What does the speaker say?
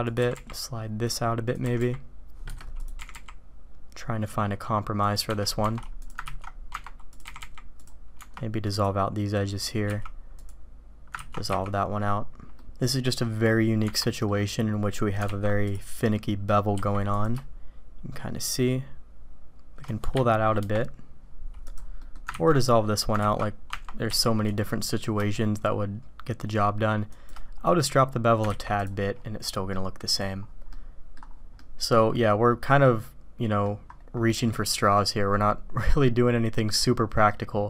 a bit, slide this out a bit maybe. Trying to find a compromise for this one. Maybe dissolve out these edges here. Dissolve that one out. This is just a very unique situation in which we have a very finicky bevel going on. You can kind of see. We can pull that out a bit. Or dissolve this one out. Like, there's so many different situations that would get the job done. I'll just drop the bevel a tad bit and it's still going to look the same. So yeah, we're kind of, you know, reaching for straws here. We're not really doing anything super practical.